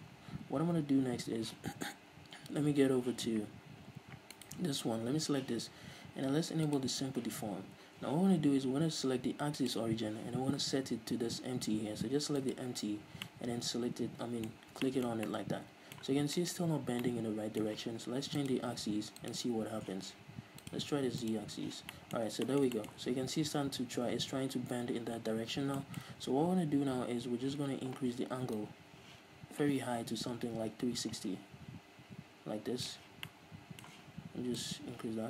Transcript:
what I'm going to do next is, let me get over to this one. Let me select this, and then let's enable the simple deform. Now what we're going to do is we're going to select the axis origin, and I want to set it to this empty here. So just select the empty, and then select it, click it on it like that. So you can see it's still not bending in the right direction. So let's change the axis and see what happens. Let's try the z-axis. Alright, so there we go. So you can see it's trying to bend in that direction now. So what we're going to do now is we're just going to increase the angle very high to something like 360, like this, and just increase that.